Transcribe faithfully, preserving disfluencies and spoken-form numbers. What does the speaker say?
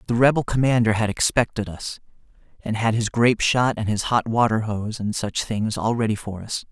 The rebel commander had expected us, and had his grape shot and his hot water hose and such things all ready for us.